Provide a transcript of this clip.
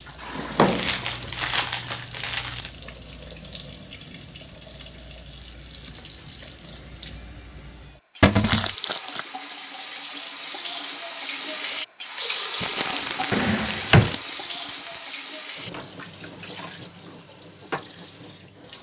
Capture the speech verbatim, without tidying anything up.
(no speech)